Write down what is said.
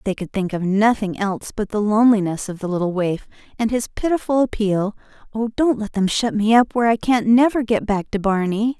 They could think of nothing else but the loneliness of the little waif and his pitiful appeal, "Oh, don't let them shut me up where I can't never get back to Barney."